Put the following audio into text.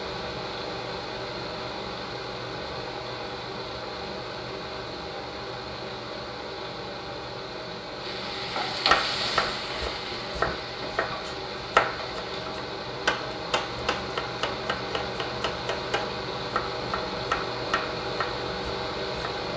(no speech)